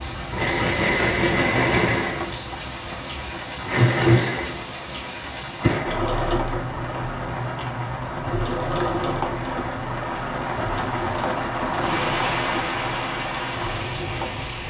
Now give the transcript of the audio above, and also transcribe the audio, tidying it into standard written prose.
(no speech)